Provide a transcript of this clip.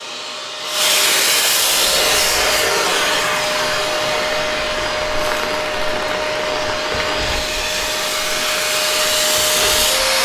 (no speech)